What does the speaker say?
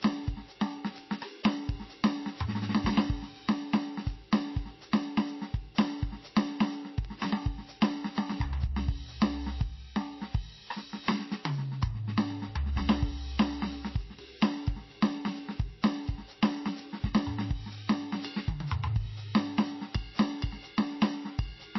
(no speech)